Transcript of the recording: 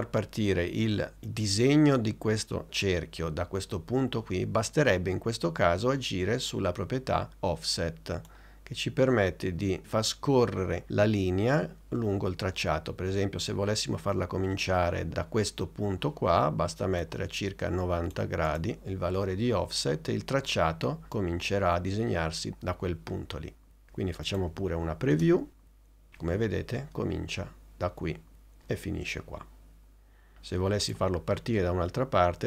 partire il disegno di questo cerchio da questo punto qui, basterebbe in questo caso agire sulla proprietà offset, che ci permette di far scorrere la linea lungo il tracciato. Per esempio, se volessimo farla cominciare da questo punto qua, basta mettere a circa 90 gradi il valore di offset e il tracciato comincerà a disegnarsi da quel punto lì. Quindi facciamo pure una preview. Come vedete comincia da qui e finisce qua. Se volessi farlo partire da un'altra parte,